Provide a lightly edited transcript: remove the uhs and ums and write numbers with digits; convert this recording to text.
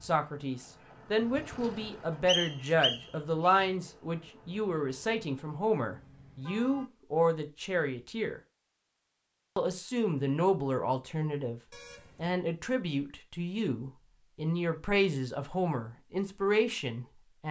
Socrates, then which will be a better judge of the lines which you were reciting from Homer, you or the charioteer? I will assume the nobler alternative, and attribute to you, in your praises of Homer, inspiration